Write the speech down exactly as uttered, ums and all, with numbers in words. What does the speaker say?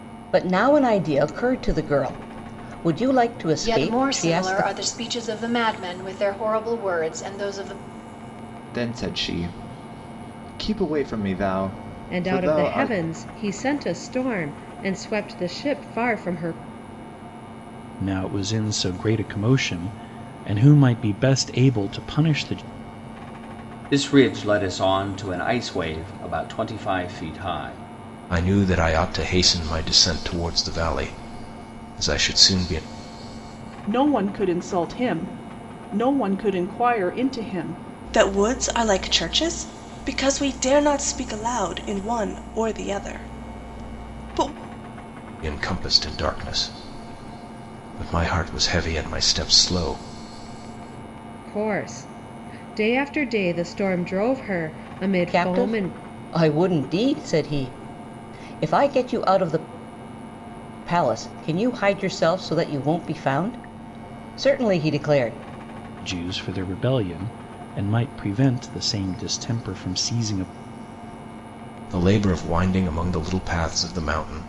But now an idea occurred to the girl. Would you like to escape? Yet more similar are the speeches of the madmen with their horrible words, and those of the... Then said she, Keep away from me, thou. And out of the heavens he sent a storm, and swept the ship far from her. Now it was in so great a commotion, and who might be best able to punish the... This ridge led us on to an ice wave about twenty-five feet high. I knew that I ought to hasten my descent towards the valley, as I should soon be... No one could insult him. No one could inquire into him. That woods are like churches, because we dare not speak aloud in one or the other. But... encompassed in darkness. But my heart was heavy and my steps slow. Of course. Day after day the storm drove her amid Captain, foam and... I would indeed, said he. If I get you out of the palace, can you hide yourself so that you won't be found? Certainly, he declared. Jews for their rebellion, and might prevent the same distemper from seizing a... The labor of winding among the little paths of the mountain